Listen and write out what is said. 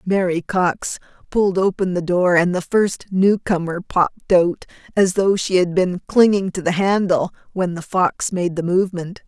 Mary Cox pulled open the door, and the first newcomer popped out, as though she had been clinging to the handle when the fox made the movement.